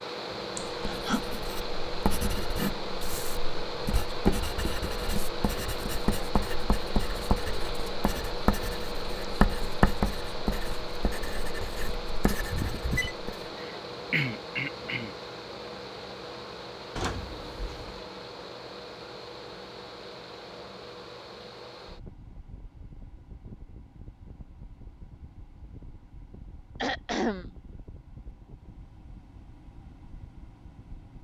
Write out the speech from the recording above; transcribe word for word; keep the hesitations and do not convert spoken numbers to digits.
(no speech)